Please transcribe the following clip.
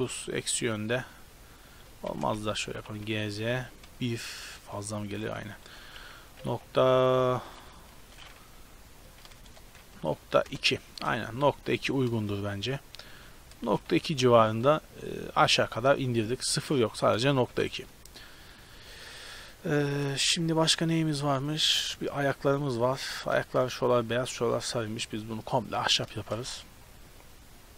eksi yönde. Olmaz da şöyle yapalım. GZ if fazla mı geliyor? Aynen. Nokta 2. Aynen. Nokta 2 uygundur bence. Nokta 2 civarında aşağı kadar indirdik. 0 yok. Sadece nokta 2. Şimdi başka neyimiz varmış? Bir ayaklarımız var. Ayaklar şuralar beyaz, şuralar sarıymış. Biz bunu komple ahşap yaparız.